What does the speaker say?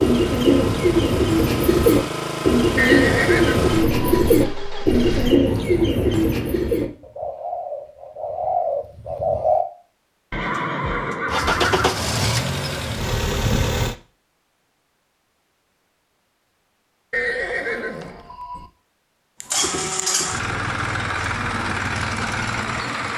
(no speech)